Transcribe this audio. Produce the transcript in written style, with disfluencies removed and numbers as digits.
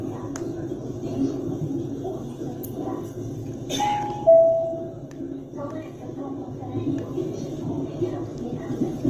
(no speech)